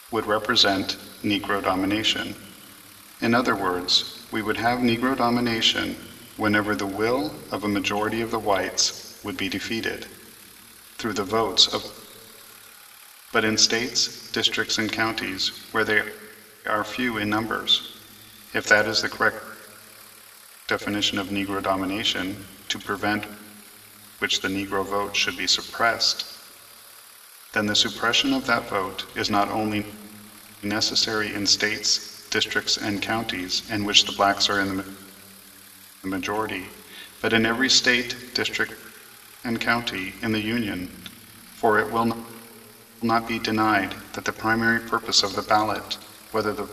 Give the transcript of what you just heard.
would represent Negro domination. In other words, we would have Negro domination whenever the will of a majority of the whites would be defeated through the votes of, but in states, districts, and counties where they are few in numbers, if that is the correct definition of Negro domination, to prevent which the Negro vote should be suppressed, then the suppression of that vote is not only necessary in states, districts, and counties in which the blacks are in the majority, but in every state, district, and county in the Union, for it will not be denied that the primary purpose of the ballot, whether the